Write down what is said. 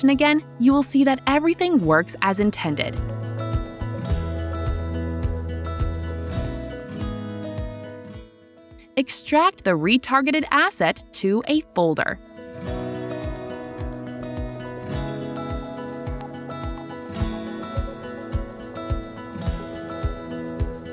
again, you will see that everything works as intended. Extract the retargeted asset to a folder.